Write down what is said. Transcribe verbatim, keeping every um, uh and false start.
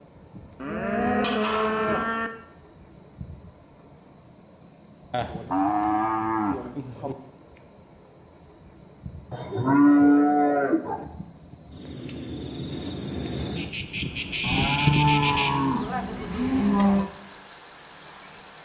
Ah.